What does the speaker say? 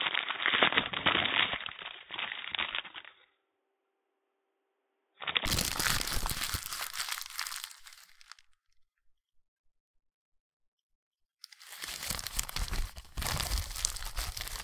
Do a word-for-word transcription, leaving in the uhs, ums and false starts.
(no speech)